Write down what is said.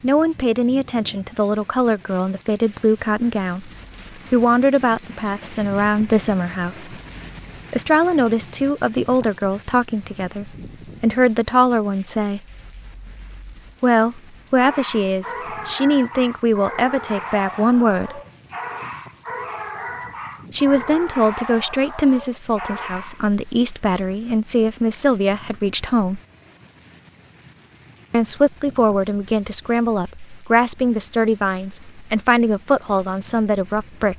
No one paid any attention to the little colored girl in the faded blue cotton gown, who wandered about the paths and around the summer house. Estralla noticed 2 of the older girls talking together, and heard the taller one say, "Well, whoever she is, she needn't think we will ever take back one word." She was then told to go straight to Mrs. Fulton's house on the East Battery and see if Miss Sylvia had reached home. She ran swiftly forward and began to scramble up, grasping the sturdy vines, and finding a foothold on some bit of rough brick.